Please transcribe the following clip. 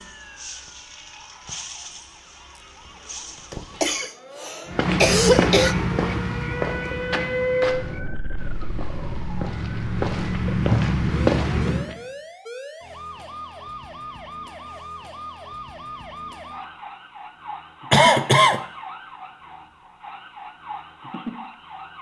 (no speech)